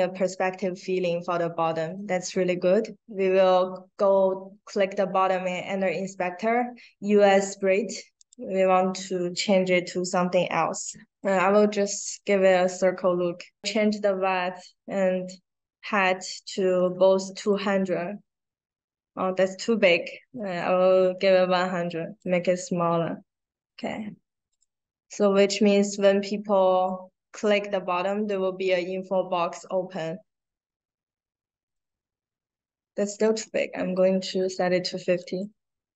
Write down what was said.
a perspective feeling for the bottom. That's really good. We will go click the bottom and enter inspector, US Sprite. We want to change it to something else. I will just give it a circle look. Change the width and height to both 200. Oh, that's too big. I will give it 100 to make it smaller. Okay. So which means when people click the bottom, there will be an info box open. That's still too big. I'm going to set it to 50.